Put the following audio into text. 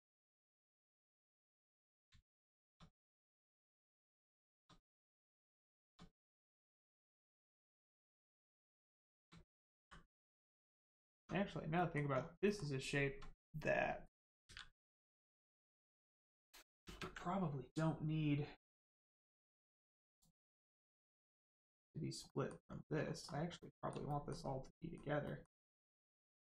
Actually, now think about it, this is a shape that probably don't need to be split from this. I actually probably want this all to be together.